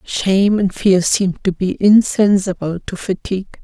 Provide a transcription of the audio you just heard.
Shame and fear seem to be insensible to fatigue.